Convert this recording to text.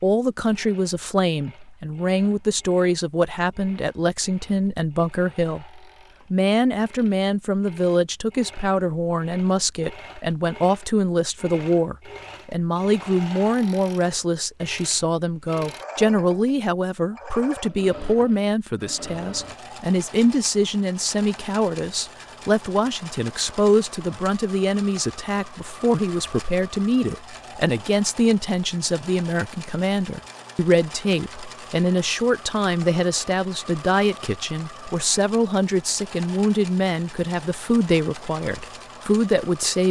All the country was aflame and rang with the stories of what happened at Lexington and Bunker Hill. Man after man from the village took his powder horn and musket and went off to enlist for the war, and Molly grew more and more restless as she saw them go. General Lee, however, proved to be a poor man for this task, and his indecision and semi-cowardice left Washington exposed to the brunt of the enemy's attack before he was prepared to meet it, and against the intentions of the American commander. Red tape, and in a short time they had established a diet kitchen where several hundred sick and wounded men could have the food they required, food that would save